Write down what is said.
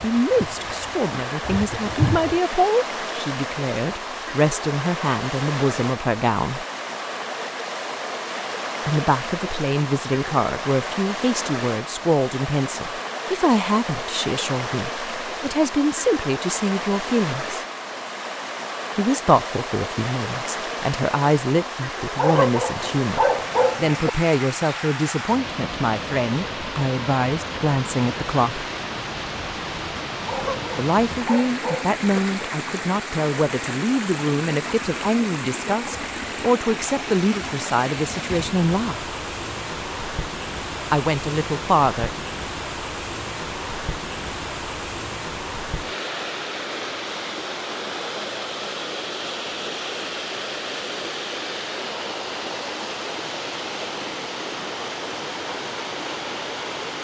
"A most extraordinary thing has happened, my dear Paul," she declared, resting her hand on the bosom of her gown. On the back of the plain visiting card were a few hasty words scrawled in pencil. "If I haven't," she assured me, "it has been simply to save your feelings." He was thoughtful for a few moments, and her eyes lit up with warmness and humor. "Then prepare yourself for disappointment, my friend," I advised, glancing at the clock. For the life of me, at that moment, I could not tell whether to leave the room in a fit of angry disgust or to accept the ludicrous side of the situation and laugh. I went a little farther.